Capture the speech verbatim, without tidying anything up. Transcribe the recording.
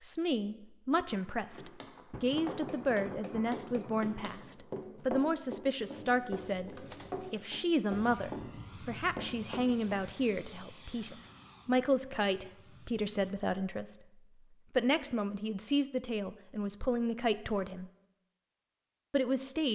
Smee, much impressed, gazed at the bird as the nest was borne past, but the more suspicious Starkey said, "If she's a mother, perhaps she's hanging about here to help Peter." "Michael's kite," Peter said without interest. But next moment he had seized the tail and was pulling the kite toward him. But it was stayed